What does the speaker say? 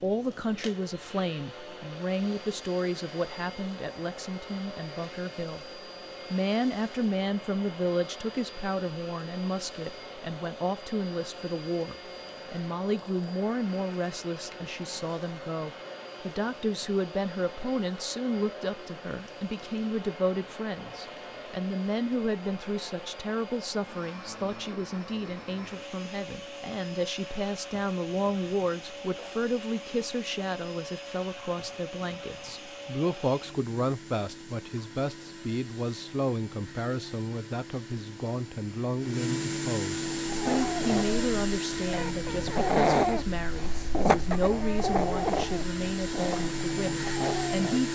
All the country was aflame and rang with the stories of what happened at Lexington and Bunker Hill. Man after man from the village took his powder horn and musket and went off to enlist for the war, and Molly grew more and more restless as she saw them go. The doctors who had been her opponents soon looked up to her and became her devoted friends, and the men who had been through such terrible sufferings thought she was indeed an angel from heaven, and as she passed down the long wards would furtively kiss her shadow as it fell across their blankets. Blue Fox could run fast, but his best speed was slow in comparison with that of his gaunt and long-limbed foes. He made her understand that just because he was married, this was no reason why he should remain at home with the women, and he